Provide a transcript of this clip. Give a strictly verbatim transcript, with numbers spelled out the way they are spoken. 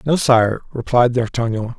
"No, sire," replied D'Artagnan.